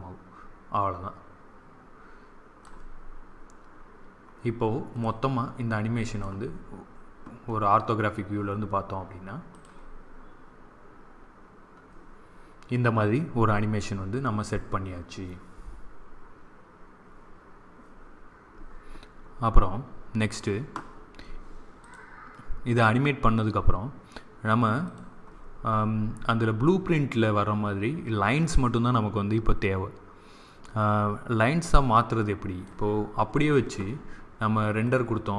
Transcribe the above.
அவ்வளோதான். இப்போது மொத்தமாக இந்த அனிமேஷனை வந்து ஒரு ஆர்த்தோகிராஃபிக் வியூவிலேருந்து பார்த்தோம் அப்படின்னா இந்த மாதிரி ஒரு அனிமேஷன் வந்து நம்ம செட் பண்ணியாச்சு. அப்புறம் நெக்ஸ்ட்டு இதை அனிமேட் பண்ணதுக்கப்புறம் நம்ம அதில் ப்ளூ பிரிண்டில் வர்ற மாதிரி லைன்ஸ் மட்டும்தான் நமக்கு வந்து இப்போ தேவை. லைன்ஸாக மாற்றுறது எப்படி? இப்போது அப்படியே வச்சு நம்ம ரெண்டர் கொடுத்தோம்